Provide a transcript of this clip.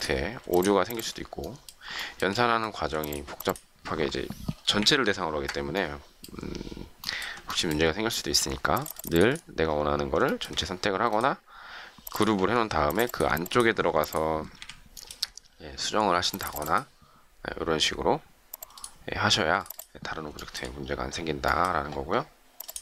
상태에 오류가 생길 수도 있고, 연산하는 과정이 복잡하게 이제 전체를 대상으로 하기 때문에 혹시 문제가 생길 수도 있으니까 늘 내가 원하는 거를 전체 선택을 하거나 그룹을 해놓은 다음에 그 안쪽에 들어가서 수정을 하신다거나 이런 식으로 하셔야 다른 오브젝트에 문제가 안 생긴다라는 거고요.